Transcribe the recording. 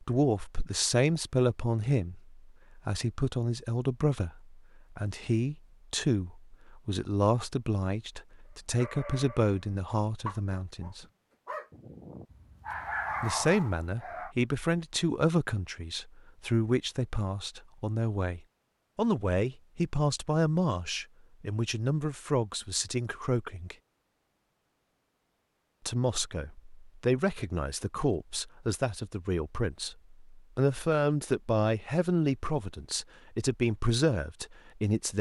dwarf put the same spell upon him as he put on his elder brother, and he, too, was at last obliged to take up his abode in the heart of the mountains. In the same manner he befriended 2 other countries, through which they passed on their way. On the way he passed by a marsh, in which a number of frogs were sitting croaking. To Moscow. They recognized the corpse as that of the real prince, and affirmed that by heavenly providence it had been preserved in its